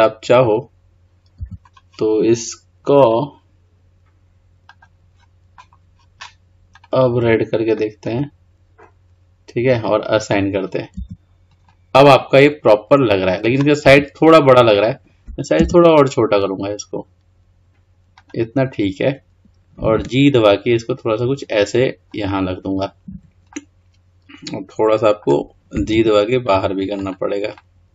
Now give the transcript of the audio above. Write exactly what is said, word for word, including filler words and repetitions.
आप चाहो तो इसको अब रेड करके देखते हैं, ठीक है, और असाइन करते हैं। अब आपका ये प्रॉपर लग रहा है, लेकिन इसका साइज थोड़ा बड़ा लग रहा है। मैं साइज थोड़ा और छोटा करूंगा इसको, इतना ठीक है, और जी दबा के इसको थोड़ा सा कुछ ऐसे यहां लग दूंगा, और थोड़ा सा आपको जी दबा के बाहर भी करना पड़ेगा।